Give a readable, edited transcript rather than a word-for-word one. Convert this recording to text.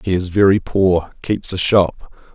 He is very poor, keeps a shop,